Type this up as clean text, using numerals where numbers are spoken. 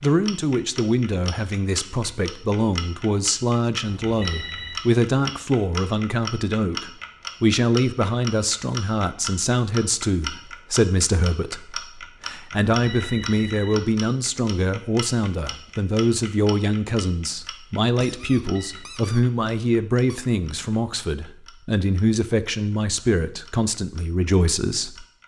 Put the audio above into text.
The room to which the window having this prospect belonged was large and low, with a dark floor of uncarpeted oak. "We shall leave behind us strong hearts and sound heads too," said Mr. Herbert, "and I bethink me there will be none stronger or sounder than those of your young cousins, my late pupils, of whom I hear brave things from Oxford, and in whose affection my spirit constantly rejoices."